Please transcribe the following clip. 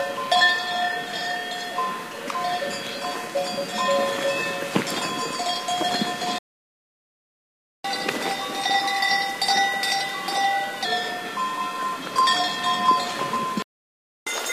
(no speech)